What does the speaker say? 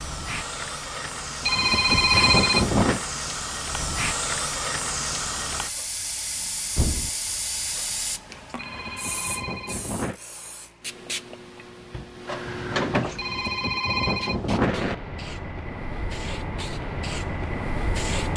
(no speech)